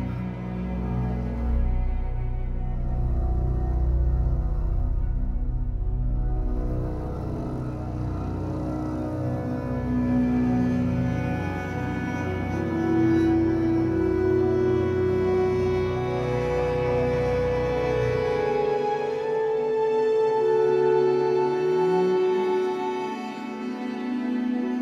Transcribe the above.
(no speech)